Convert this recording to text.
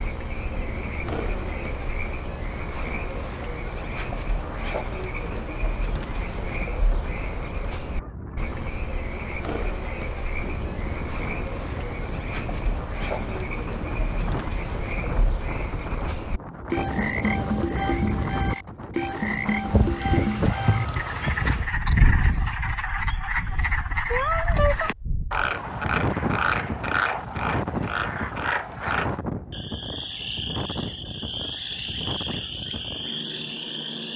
(no speech)